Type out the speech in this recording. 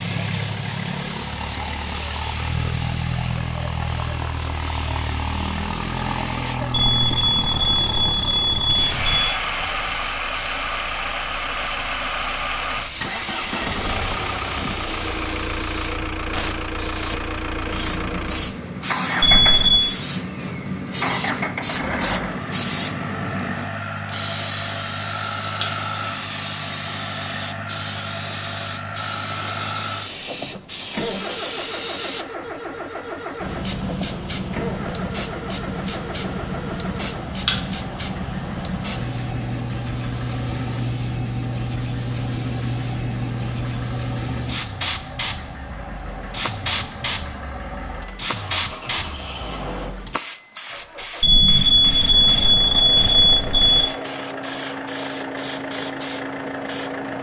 (no speech)